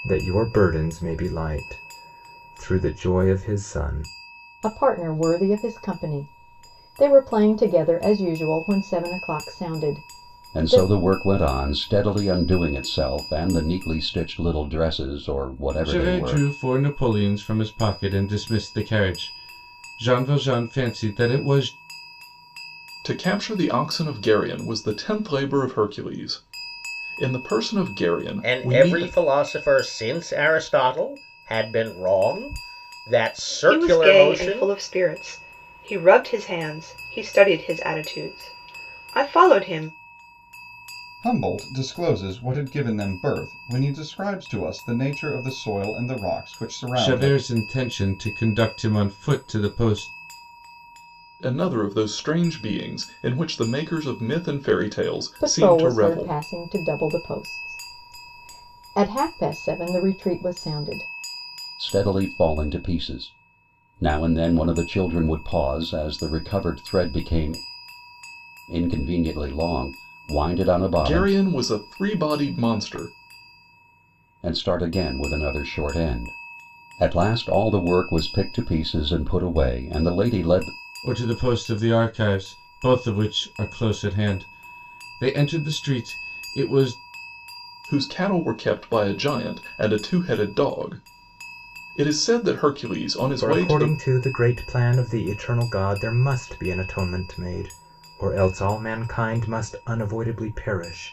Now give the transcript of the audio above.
that your burdens may be light, through the joy of his Son. A partner worthy of his company. They were playing together as usual when 7 o'clock sounded. And so the work went on, steadily undoing itself, and the neatly stitched little dresses, or whatever they were. Javert drew 4 napoleons from his pocket and dismissed the carriage. Jean Valjean fancied that it was... To capture the oxen of Geryon was the 10th labor of Hercules. In the person of Geryon... And every philosopher since Aristotle had been wrong? That circular motion... He was gay and full of spirits. He rubbed his hands. He studied his attitudes. I followed him. Humboldt discloses what had given them birth when he describes to us the nature of the soil and the rocks which surround Javert's intention to conduct him on foot to the post. Another of those strange beings in which the makers of myth and fairy tales seem to revel. Patrol was heard passing to double the posts. At 7:30 the retreat was sounded. Steadily falling to pieces. Now and then one of the children would pause as the recovered thread became inconveniently long, wind it on a bottom. Geryon was a 3-bodied monster. And start again with another short end. At last all the work was picked to pieces and put away, and the lady led... Or to the post of the archives, both of which are close at hand. They entered the street. It was... whose cattle were kept by a giant and a 2-headed dog. It is said that Hercules, on his way according to the great plan of the eternal God, there must be an atonement made, or else all mankind must unavoidably perish.